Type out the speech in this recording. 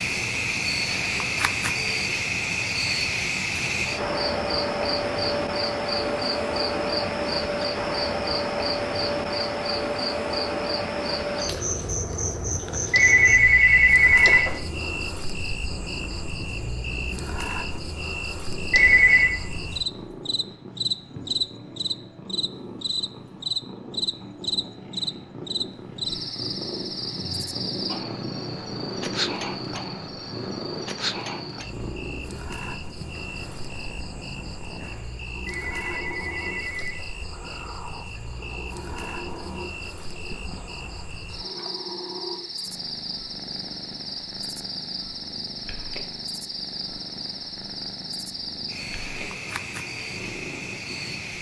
(no speech)